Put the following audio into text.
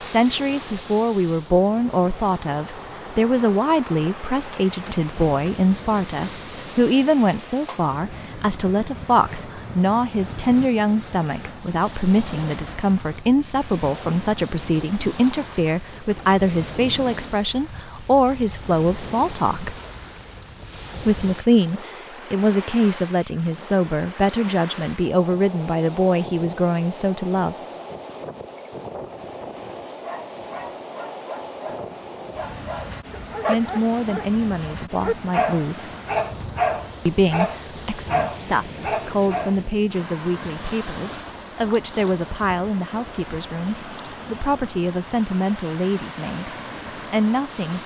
Centuries before we were born or thought of, there was a widely press-agented boy in Sparta who even went so far as to let a fox gnaw his tender young stomach without permitting the discomfort inseparable from such a proceeding to interfere with either his facial expression or his flow of small talk. With McLean, it was a case of letting his sober, better judgment be overridden by the boy he was growing so to love. Meant more than any money the boss might lose. Being excellent stuff, culled from the pages of weekly papers, of which there was a pile in the housekeeper's room, the property of a sentimental lady's maid, and nothing